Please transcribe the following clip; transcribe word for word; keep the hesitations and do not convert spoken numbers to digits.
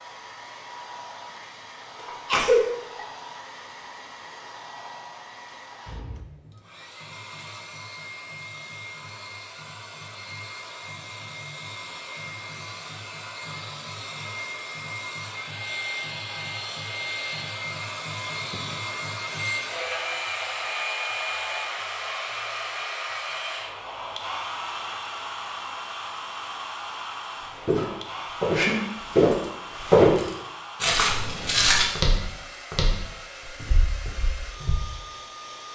(no speech)